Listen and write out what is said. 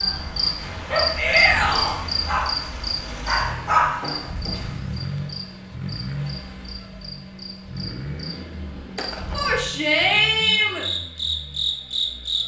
For shame!